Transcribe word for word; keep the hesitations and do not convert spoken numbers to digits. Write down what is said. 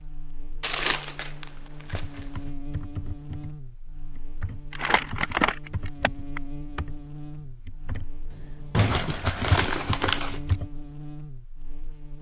(no speech)